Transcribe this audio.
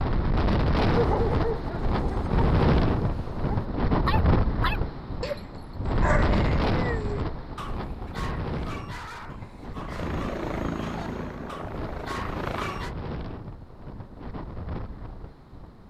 (no speech)